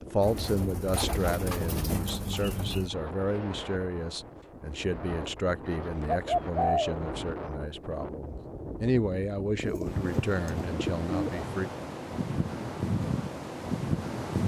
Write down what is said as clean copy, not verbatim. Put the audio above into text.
The faults in the dust strata in these surfaces are very mysterious and should be instructive in the explanation of certain ice problems. Anyway, I wish it would return and shall not be free.